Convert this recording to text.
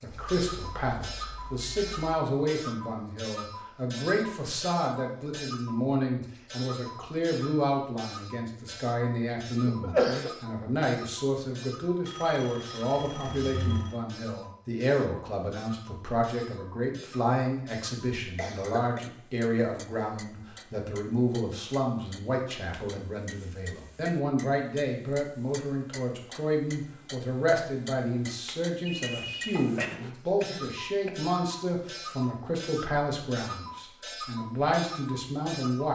The Crystal Palace was 6 miles away from Bun Hill, a great facade that glittered in the morning and was a clear blue outline against the sky in the afternoon, and of a night a source of gratuitous fireworks for all the population of Bun Hill. The Aero Club announced the project of a great flying exhibition on the large area of ground that the removal of slums in Whitechapel had rendered available. Then one bright day, Bert, motoring towards Croydon, was arrested by the insurgence of a huge, bolster-shaped monster from the Crystal Palace grounds, and obliged to dismount and watch